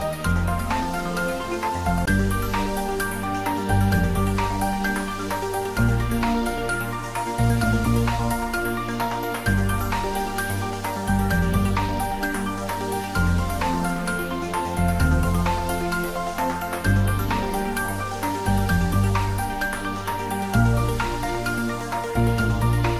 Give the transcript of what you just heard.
(no speech)